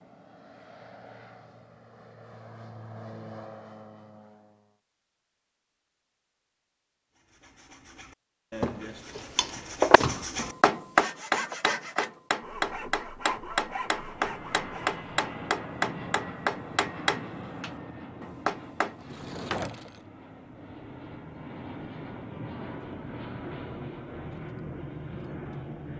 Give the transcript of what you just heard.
Yes.